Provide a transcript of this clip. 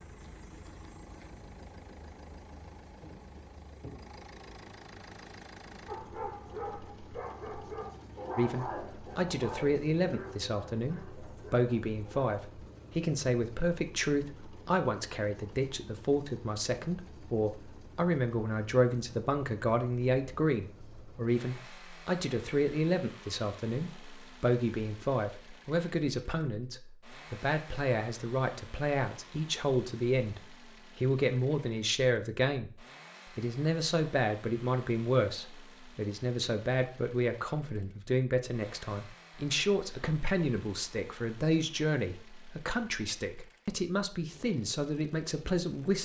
Even I did a 3 at the 11th this afternoon, bogey being 5. He can say with perfect truth, I once carried the ditch at the 4th with my second, or I remember when I drove into the bunker guarding the 8th green, or even I did a 3 at the 11th this afternoon, bogey being 5. However good his opponent, the bad player has the right to play out each hole to the end. He will get more than his share of the game. It is never so bad, but it might have been worse. It is never so bad, but we are confident of doing better next time. In short, a companionable stick for a day's journey. A country stick. Yet it must be thin so that it makes a pleasant whistle.